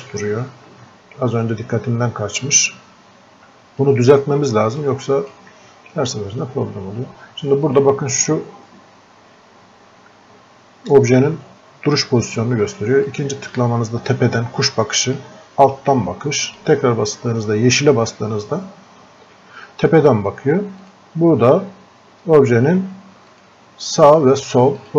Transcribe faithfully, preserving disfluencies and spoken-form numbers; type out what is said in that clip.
duruyor. Az önce dikkatimden kaçmış. Bunu düzeltmemiz lazım. Yoksa her seferinde problem oluyor. Şimdi burada bakın şu objenin duruş pozisyonunu gösteriyor. İkinci tıklamanızda tepeden kuş bakışı, alttan bakış. Tekrar bastığınızda, yeşile bastığınızda tepeden bakıyor. Bu da objenin sağ ve sol